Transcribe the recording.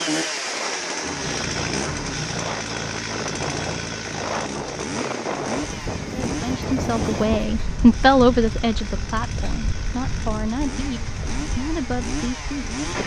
Punched himself away and fell over the edge of the platform. Not far, not deep, not above 3 feet.